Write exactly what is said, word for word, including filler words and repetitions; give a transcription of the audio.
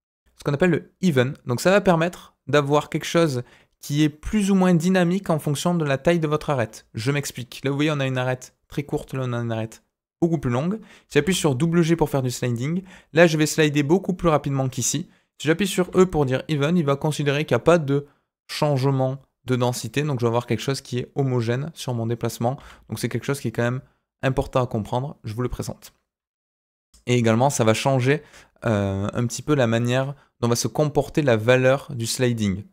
ce qu'on appelle le even. Donc ça va permettre d'avoir quelque chose qui est plus ou moins dynamique en fonction de la taille de votre arête. Je m'explique. Là, vous voyez, on a une arête très courte, là, on a une arête beaucoup plus longue. J'appuie sur double G pour faire du sliding. Là, je vais slider beaucoup plus rapidement qu'ici. Si j'appuie sur E pour dire even, il va considérer qu'il n'y a pas de changement de densité. Donc, je vais avoir quelque chose qui est homogène sur mon déplacement. Donc, c'est quelque chose qui est quand même important à comprendre. Je vous le présente. Et également, ça va changer euh, un petit peu la manière dont va se comporter la valeur du sliding.